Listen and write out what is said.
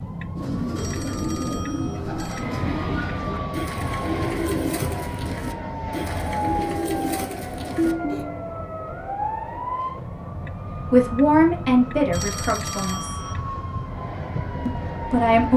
With warm and bitter reproachfulness. But I am